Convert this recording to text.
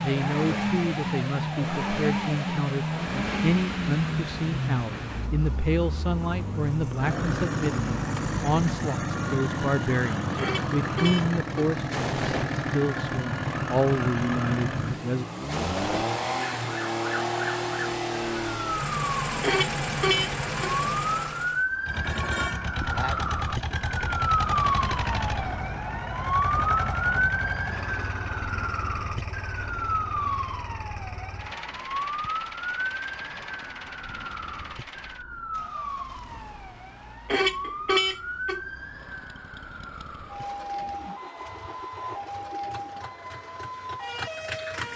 They know, too, that they must be prepared to encounter any unforeseen hour, in the pale sunlight or in the blackness of midnight, onslaughts of those barbarians with whom the forest still swarmed. All were united in a